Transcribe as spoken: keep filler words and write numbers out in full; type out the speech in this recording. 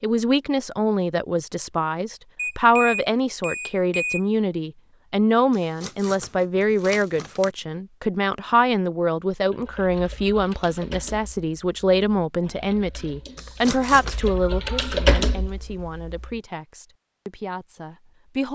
It was weakness only that was despised. Power of any sort carried its immunity, and no man, unless by very rare good fortune, could mount high in the world without incurring a few unpleasant necessities which laid him open to enmity, and perhaps to a little hissing when enmity wanted a pretext. The piazza. Behold